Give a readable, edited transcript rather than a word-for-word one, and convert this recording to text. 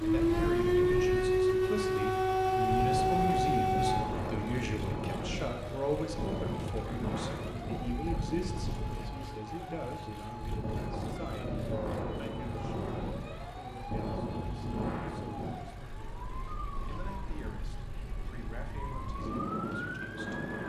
that carry the conditions of simplicity, municipal museums, though usually kept shut, were always open for use. It even exists as it does in our middle-class society. I can assure you. Imminent theorist, pre-Raphaelite dissertation.